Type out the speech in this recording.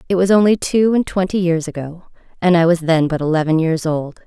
It was only 22 years ago, and I was then but 11 years old.